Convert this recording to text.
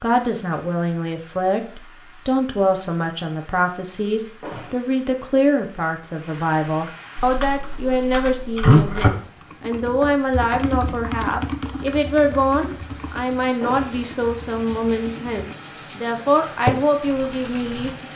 God does not willingly afflict. Don't dwell so much on the prophecies, but read the clearer parts of the Bible. Oh, that you had never seen me again. And though I am alive now, perhaps, if it were gone, I might not be so some moments hence. Therefore, I hope you will give me leave